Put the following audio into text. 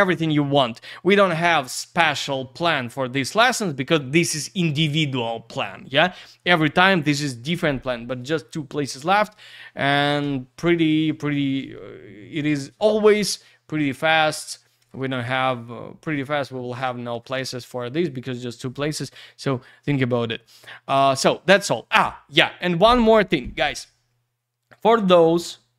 everything you want. We don't have special plan for these lessons because this is individual plan, yeah? Every time this is different plan, but just 2 places left, and it is always pretty fast. We don't have pretty fast, we will have no places for this because just 2 places, so think about it. So that's all. Yeah, and one more thing, guys. For those